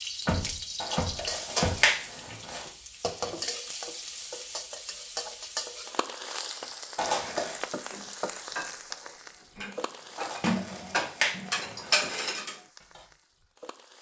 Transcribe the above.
(no speech)